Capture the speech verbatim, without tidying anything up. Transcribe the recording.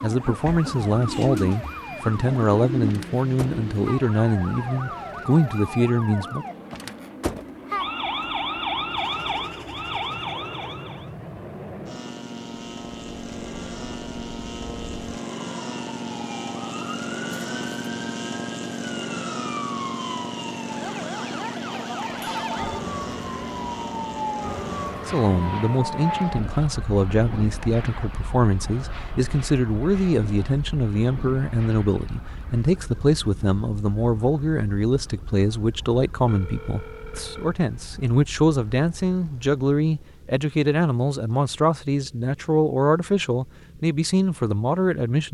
As the performances last all day, from ten or eleven in the forenoon until eight or nine in the evening, going to the theater means more. Alone, the most ancient and classical of Japanese theatrical performances, is considered worthy of the attention of the emperor and the nobility, and takes the place with them of the more vulgar and realistic plays which delight common people, or tents, in which shows of dancing, jugglery, educated animals, and monstrosities, natural or artificial, may be seen for the moderate admission